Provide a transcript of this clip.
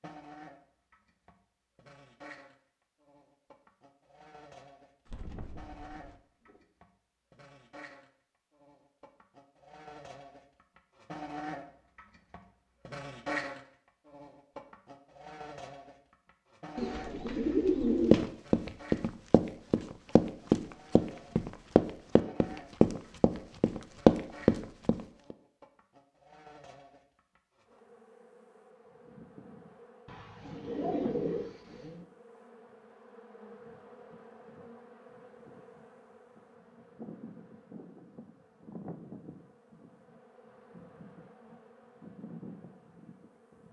(no speech)